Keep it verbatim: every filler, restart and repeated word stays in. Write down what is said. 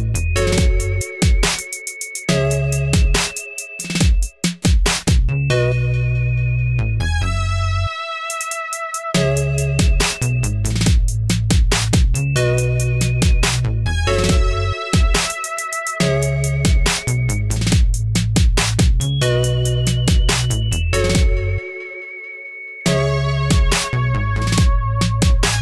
(no speech)